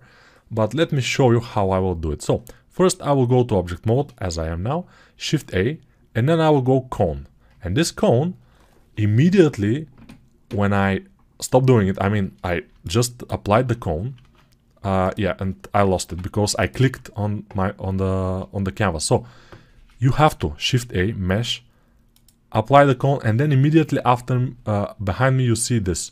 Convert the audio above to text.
But let me show you how I will do it. So first I will go to object mode as I am now, Shift A, and then I will go cone. And this cone, immediately when I stop doing it, I mean I just applied the cone, and I lost it because I clicked on the canvas. So you have to Shift A, mesh, apply the cone, and then immediately after behind me you see this